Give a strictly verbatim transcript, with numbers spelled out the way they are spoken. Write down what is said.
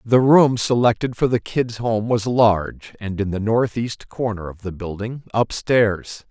The room selected for the kids' home was large and in the northeast corner of the building, upstairs.